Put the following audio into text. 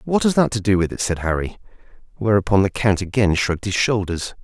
"What has that to do with it?" said Harry, whereupon the Count again shrugged his shoulders.